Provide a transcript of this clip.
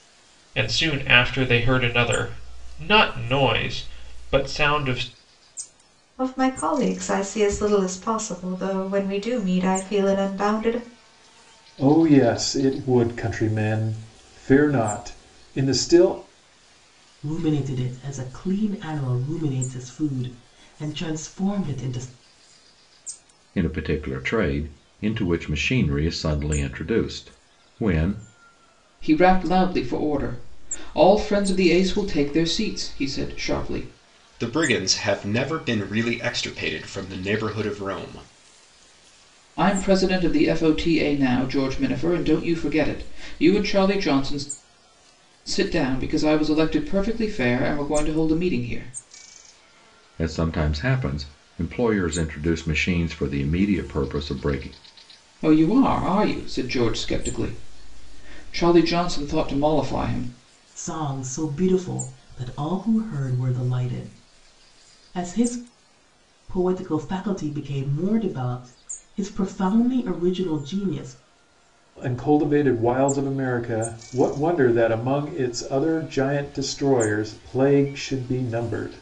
And soon after they heard another, not noise, but sound of my colleagues I see as little as possible, though when we do meet I feel it unbounded. Oh yes, it would, countryman. Fear not. In the still ruminated it as a clean animal ruminates its food, and transformed it into in a particular trade into which machinery is suddenly introduced, when he rapped loudly for order. All friends of the ace will take their seats, he said sharply. The brigands have never been really extirpated from the neighborhood of Rome. I'm president of the FOTA now, George Minifer, and don't you forget it. You and Charlie Johnson sit down, because I was elected perfectly fair and we're going to hold a meeting here. As sometimes happens, employers introduce machines for the immediate purpose of breaking. Oh, you are you? Said George skeptically. Charlie Johnson thought to mollify him. Songs so beautiful that all who heard were delighted. As his poetical faculty became more developed, his profoundly original genius and cultivated wilds of America, what wonder that among its other giant destroyers, plague should be numbered.